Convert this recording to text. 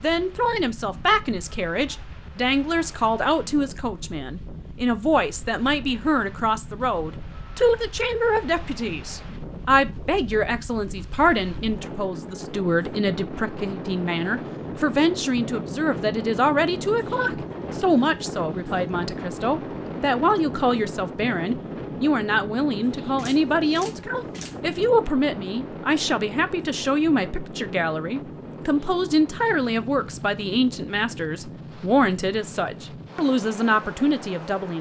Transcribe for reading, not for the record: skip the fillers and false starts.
Then, throwing himself back in his carriage, Danglars called out to his coachman, in a voice that might be heard across the road, "To the Chamber of Deputies!" "I beg your Excellency's pardon," interposed the steward in a deprecating manner, "for venturing to observe that it is already 2 o'clock. "So much so," replied Monte Cristo, "that while you call yourself Baron, you are not willing to call anybody else Count. If you will permit me, I shall be happy to show you my picture gallery, composed entirely of works by the ancient masters, warranted as such." "Loses an opportunity of doubling